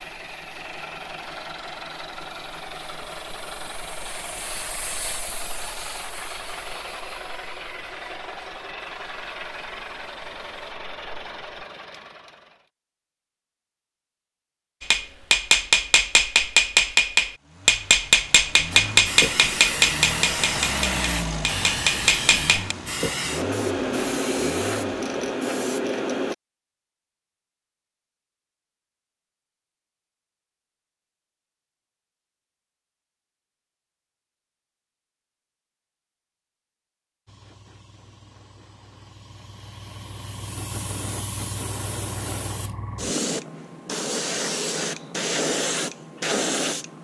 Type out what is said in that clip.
(no speech)